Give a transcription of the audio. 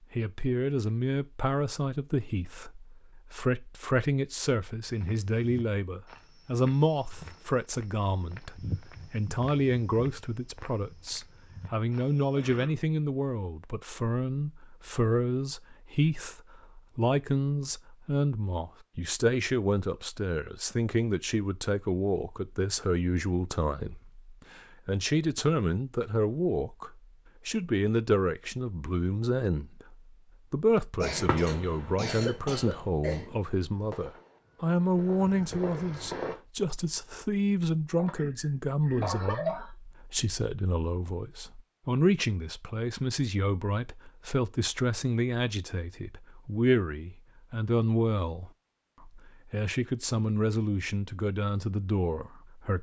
He appeared as a mere parasite of the heath, fretting its surface in his daily labor, as a moth frets a garment, entirely engrossed with its products, having no knowledge of anything in the world but fern, furze, heath, lichens, and moss. Eustacia went upstairs, thinking that she would take a walk at this her usual time, and she determined that her walk should be in the direction of Bloom's End, the birthplace of young Yeobright and the present home of his mother. "I am a warning to others, just as thieves and drunkards and gamblers are," she said in a low voice. On reaching this place, Mrs. Yeobright felt distressingly agitated, weary, and unwell. Ere she could summon resolution to go down to the door, her